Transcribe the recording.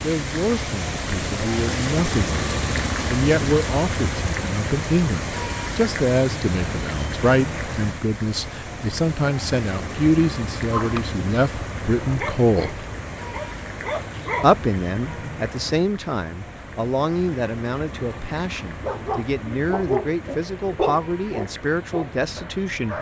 There were plenty of people who wrote nothing anymore, and yet were often taken up in England, just as, to make the balance right, thank goodness, they sometimes sent out beauties and celebrities who left Britain cold. Up in them, at the same time, a longing that amounted to a passion to get nearer the great physical poverty and spiritual destitution